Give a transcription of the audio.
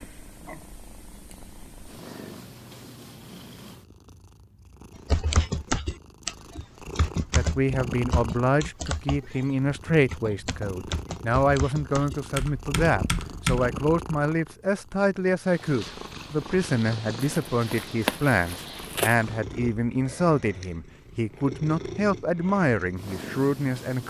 that we have been obliged to keep him in a strait-waistcoat. Now I wasn't going to submit to that, so I closed my lips as tightly as I could. The prisoner had disappointed his plans, and had even insulted him. He could not help admiring his shrewdness and